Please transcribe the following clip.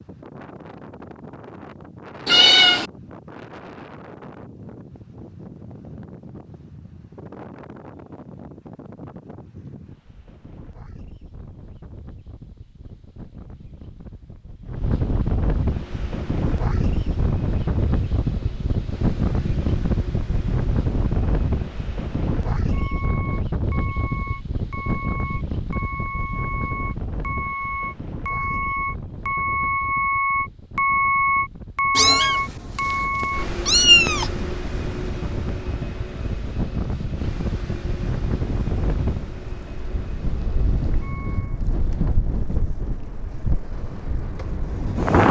(no speech)